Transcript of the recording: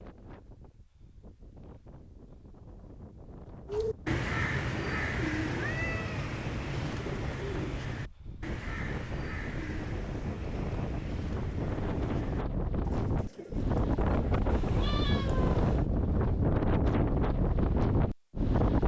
(no speech)